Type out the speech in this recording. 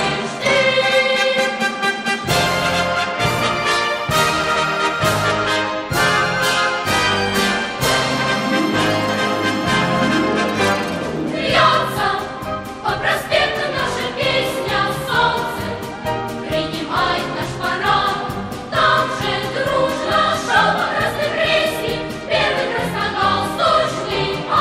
(no speech)